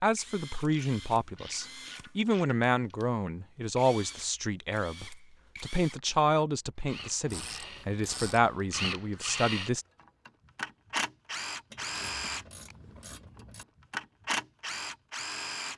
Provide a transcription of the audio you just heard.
As for the Parisian populace, even when a man grown, it is always the street Arab. To paint the child is to paint the city, and it is for that reason that we have studied this.